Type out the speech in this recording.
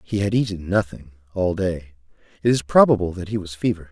He had eaten nothing all day. It is probable that he was feverish.